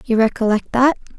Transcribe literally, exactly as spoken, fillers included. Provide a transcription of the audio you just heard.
You recollect that?